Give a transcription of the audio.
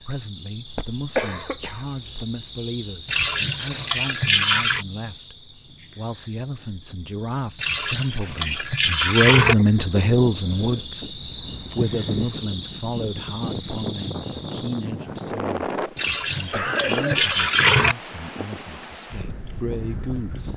Presently, the Muslims charged the misbelievers, outflanking right and left, whilst the elephants and giraffes trampled them and drove them into the hills and woods, whither the Muslims followed hard upon their keen-edged sword, and the giraffes and elephants escaped. Grey Goose.